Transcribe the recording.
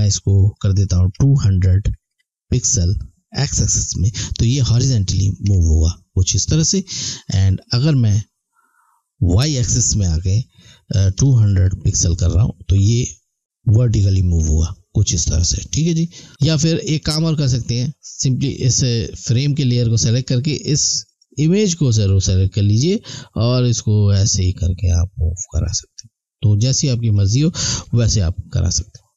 इसको कर देता हूँ 200 पिक्सल एक्स एक्सिस में, तो ये हॉरिजेंटली मूव होगा कुछ इस तरह से। एंड अगर मैं वाई एक्सिस में आके 200 पिक्सल कर रहा हूँ तो ये वर्टिकली मूव होगा कुछ इस तरह से, ठीक है जी। या फिर एक काम और कर सकते हैं, सिंपली इस फ्रेम के लेयर को सेलेक्ट करके इस इमेज को जरूर सेलेक्ट कर लीजिए और इसको ऐसे ही करके आप मूव करा सकते हैं। तो जैसी आपकी मर्जी हो वैसे आप करा सकते हैं।